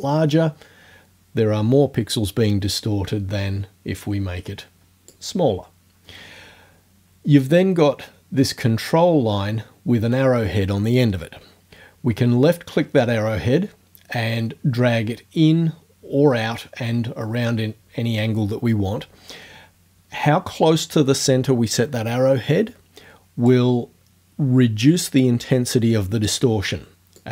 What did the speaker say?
larger, there are more pixels being distorted than if we make it smaller. You've then got this control line with an arrowhead on the end of it. We can left click that arrowhead and drag it in or out and around in any angle that we want. How close to the center we set that arrowhead will reduce the intensity of the distortion.